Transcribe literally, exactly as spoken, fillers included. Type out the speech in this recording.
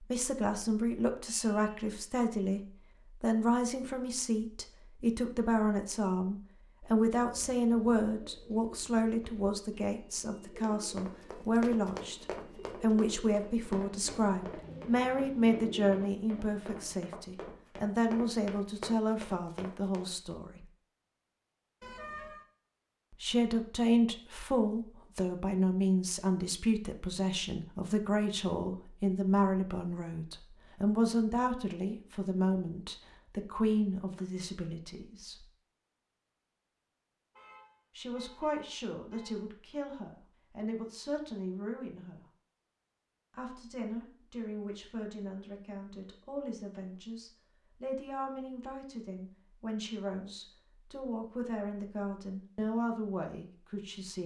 Mister Glastonbury looked at Sir Ratcliffe steadily, then rising from his seat, he took the baronet's arm, and without saying a word walked slowly towards the gates of the castle where he lodged, and which we have before described. Mary made the journey in perfect safety, and then was able to tell her father the whole story. She had obtained full, though by no means undisputed, possession of the Great Hall in the Marylebone Road, and was undoubtedly, for the moment, the Queen of the Disabilities. She was quite sure that it would kill her, and it would certainly ruin her. After dinner, during which Ferdinand recounted all his adventures, Lady Armine invited him, when she rose, to walk with her in the garden. No other way could she see